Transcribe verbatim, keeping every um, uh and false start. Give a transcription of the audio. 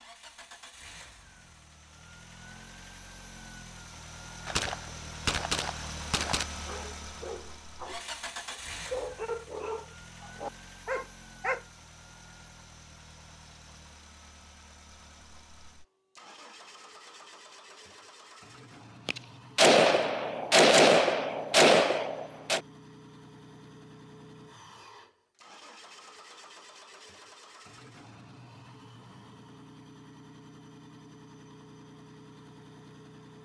(no speech)